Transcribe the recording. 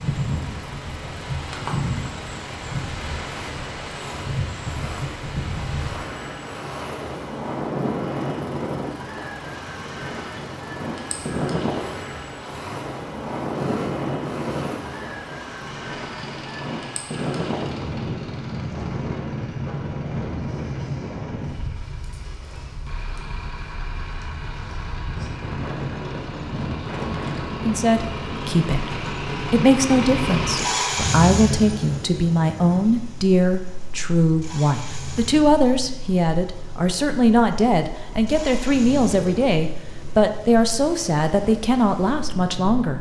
Instead, keep it. It makes no difference, for I will take you to be my own dear, true wife. The 2 others, he added, are certainly not dead and get their 3 meals every day, but they are so sad that they cannot last much longer.